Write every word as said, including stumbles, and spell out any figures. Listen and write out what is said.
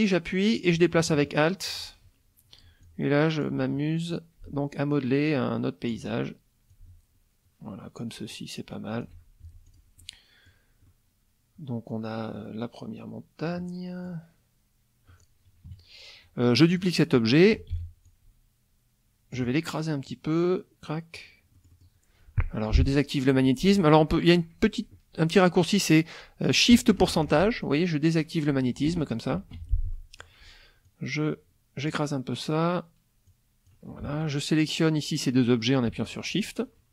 j'appuie et je déplace avec Alt. Et là, je m'amuse donc à modeler un autre paysage. Voilà, comme ceci, c'est pas mal. Donc on a la première montagne. Euh, je duplique cet objet. Je vais l'écraser un petit peu. Crac. Alors je désactive le magnétisme. Alors on peut, il y a une petite, un petit raccourci, c'est euh, Shift pourcentage. Vous voyez, je désactive le magnétisme comme ça. Je j'écrase un peu ça. Voilà. Je sélectionne ici ces deux objets en appuyant sur Shift.